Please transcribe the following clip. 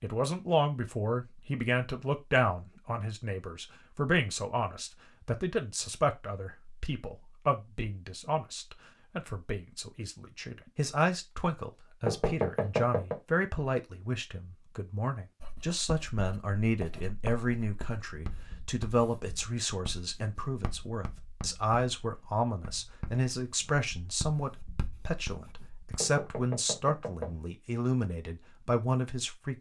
It wasn't long before he began to look down on his neighbors for being so honest that they didn't suspect other people of being dishonest and for being so easily cheated. His eyes twinkled as Peter and Johnny very politely wished him good morning. Just such men are needed in every new country to develop its resources and prove its worth. His eyes were ominous and his expression somewhat petulant, except when startlingly illuminated by one of his frequent